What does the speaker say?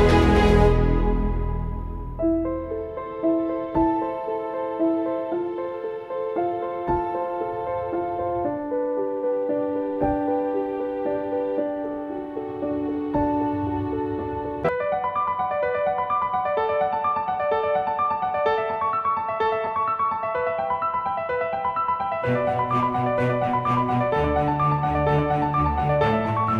(no speech)